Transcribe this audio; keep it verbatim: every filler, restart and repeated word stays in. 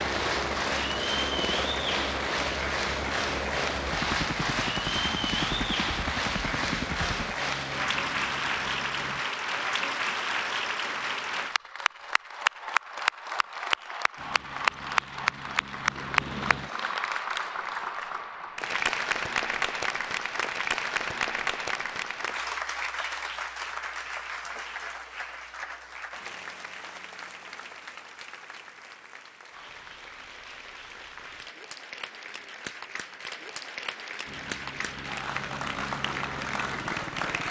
(no speech)